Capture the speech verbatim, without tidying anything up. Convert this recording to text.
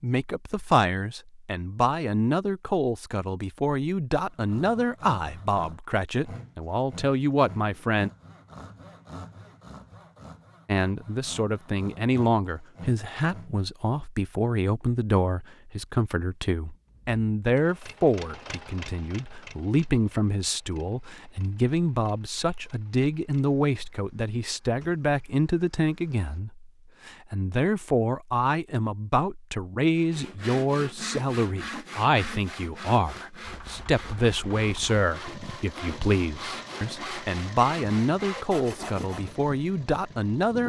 Make up the fires and buy another coal scuttle before you dot another I, Bob Cratchit. Now I'll tell you what, my friend, and this sort of thing any longer. His hat was off before he opened the door, his comforter too. And therefore, he continued, leaping from his stool and giving Bob such a dig in the waistcoat that he staggered back into the tank again, and therefore I am about to raise your salary. I think you are. Step this way, sir, if you please, and buy another coal scuttle before you dot another